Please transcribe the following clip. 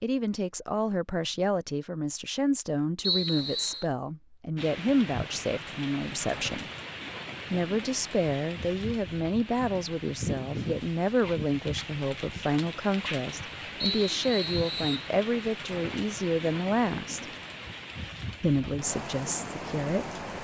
It even takes all her partiality for Mr. Shenstone to remove its spell, and get him vouchsafed friendly reception. Never despair, though you have many battles with yourself, yet never relinquish the hope of final conquest, and be assured you will find every victory easier than the last," timidly suggests the curate.